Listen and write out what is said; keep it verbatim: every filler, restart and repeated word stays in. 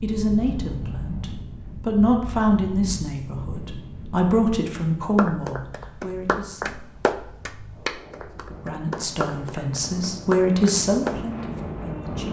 It is a native plant, but not found in this neighbourhood. I brought it from Cornwall, where it is granite stone fences, where it is so plentiful in the cheap